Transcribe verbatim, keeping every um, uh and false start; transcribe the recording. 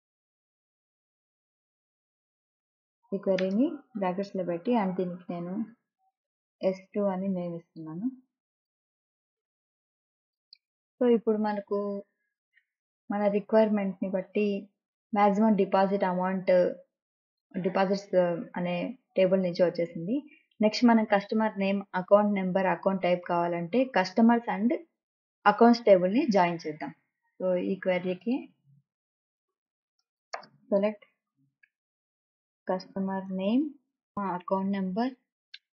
ఈ క్వెరీని బ్రాకెట్స్లో పెట్టి అండ్ దీనికి నేను ఎస్ టూ అని నేమ్ ఇస్తున్నాను. సో ఇప్పుడు మనకు మన రిక్వైర్మెంట్ని బట్టి మ్యాక్సిమం డిపాజిట్ అమౌంట్ డిపాజిట్స్ అనే టేబుల్ నుంచి వచ్చేసింది. నెక్స్ట్ మనం customer name, account number, account type కావాలంటే కస్టమర్స్ అండ్ అకౌంట్స్ టేబుల్ని జాయిన్ చేద్దాం. సో ఈ క్వెరీకి select customer name, account number,